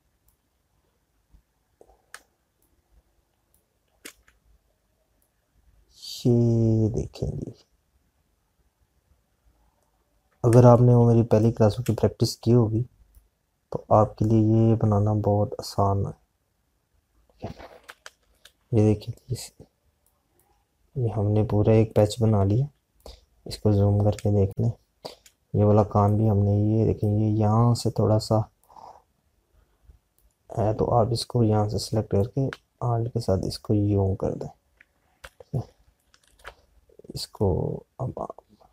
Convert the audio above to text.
ये देखेंगे, अगर आपने वो मेरी पहली क्लासों की प्रैक्टिस की होगी तो आपके लिए ये बनाना बहुत आसान है। ये देखिए, ये हमने पूरा एक पैच बना लिया। इसको जूम करके देख लें। ये वाला कान भी हमने, ये देखेंगे यहाँ से थोड़ा सा है तो आप इसको यहाँ से सिलेक्ट करके आल्ट के साथ इसको यूं कर दें। इसको अब